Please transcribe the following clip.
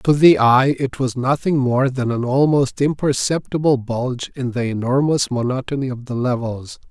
To the eye, it was nothing more than an almost imperceptible bulge in the enormous monotony of the levels.